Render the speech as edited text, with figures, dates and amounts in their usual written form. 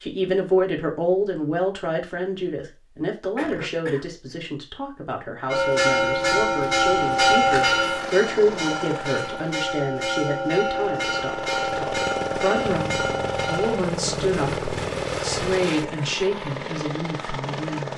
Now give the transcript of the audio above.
She even avoided her old and well-tried friend Judith, and if the latter showed a disposition to talk about her household matters or her children's future, Gertrude would give her to understand that she had no time to stop to talk. Brother, the woman stood up, swayed and shaken as a leaf in the wind.